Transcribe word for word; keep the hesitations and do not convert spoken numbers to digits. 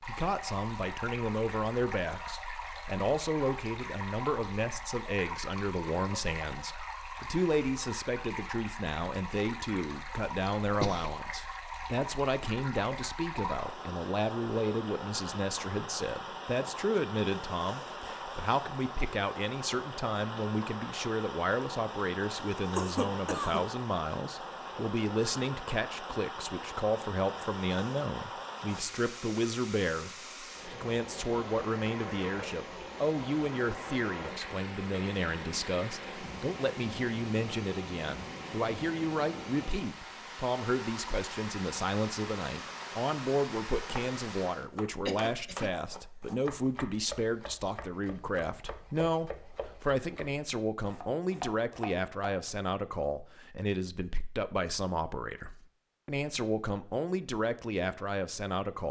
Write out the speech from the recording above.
He caught some by turning them over on their backs, and also located a number of nests of eggs under the warm sands. The two ladies suspected the truth now, and they too cut down their allowance. That's what I came down to speak about, and the lad related what Missus Nestor had said. That's true, admitted Tom, but how can we pick out any certain time when we can be sure that wireless operators within the zone of a thousand miles will be listening to catch clicks which call for help from the unknown? We've stripped the whizzer bare. Glanced toward what remained of the airship. Oh, you and your theory, exclaimed the millionaire in disgust. Don't let me hear you mention it again. Do I hear you right? Repeat. Tom heard these questions in the silence of the night. On board were put cans of water, which were lashed fast, but no food could be spared to stock the rude craft. No, for I think an answer will come only directly after I have sent out a call, and it has been picked up by some operator. An answer will come only directly after I have sent out a call.